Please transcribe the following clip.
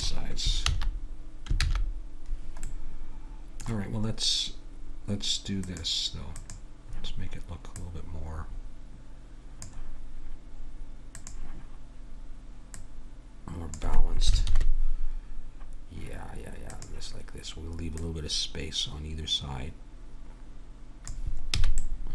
sides. All right, well let's do this though. Let's make it look a little bit more. Balanced. Yeah. Just like this. We'll leave a little bit of space on either side.